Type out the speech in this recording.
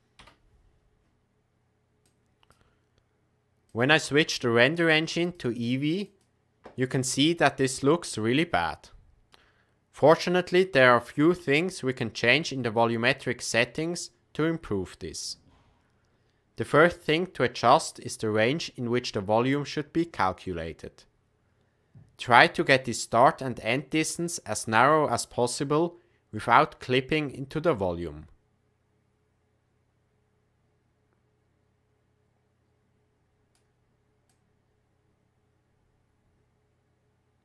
When I switch the render engine to Eevee, you can see that this looks really bad. Fortunately, there are a few things we can change in the volumetric settings to improve this. The first thing to adjust is the range in which the volume should be calculated. Try to get the start and end distance as narrow as possible without clipping into the volume.